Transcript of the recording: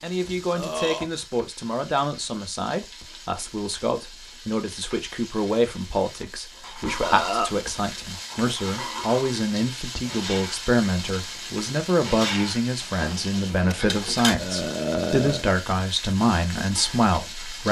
Any of you going to take in the sports tomorrow down at Summerside? Asked Will Scott, in order to switch Cooper away from politics, which were apt to excite him. Mercer, always an indefatigable experimenter, was never above using his friends in the benefit of science. Did his dark eyes to mine and smiled.